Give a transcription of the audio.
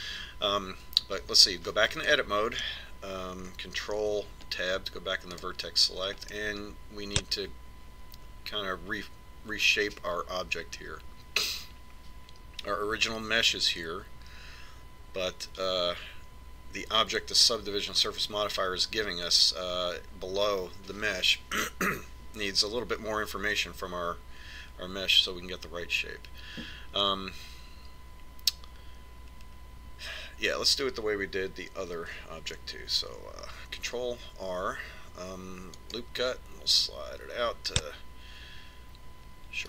But let's see, go back into edit mode, Control Tab to go back in the vertex select, and we need to kind of reshape our object here. Our original mesh is here, but the object the subdivision surface modifier is giving us below the mesh needs a little bit more information from our mesh so we can get the right shape. Yeah, let's do it the way we did the other object too. So Control R, loop cut, we'll slide it out to show